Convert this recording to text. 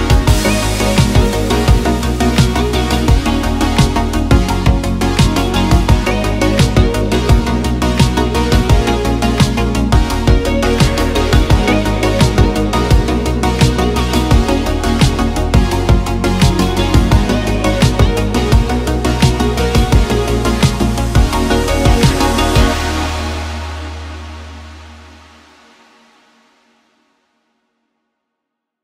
(no speech)